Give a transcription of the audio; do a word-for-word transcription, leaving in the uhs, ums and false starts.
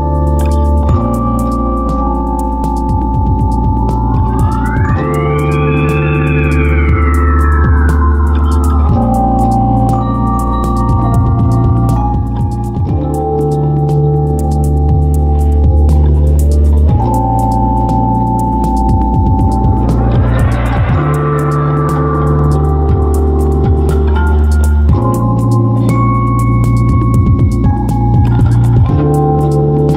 (no speech)